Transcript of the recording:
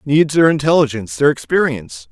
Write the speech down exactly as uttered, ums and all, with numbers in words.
needs their intelligence, their experience.